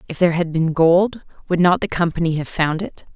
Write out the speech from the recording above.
If there had been gold, would not the company have found it?